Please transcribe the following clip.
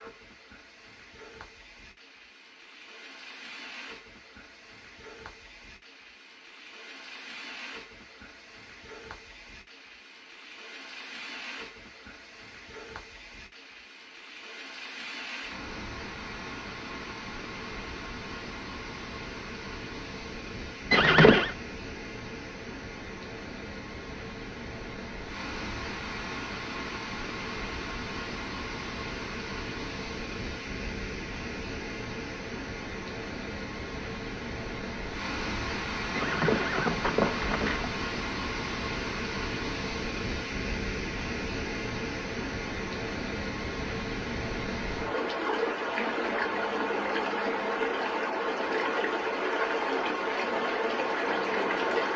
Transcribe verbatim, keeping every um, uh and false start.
(no speech)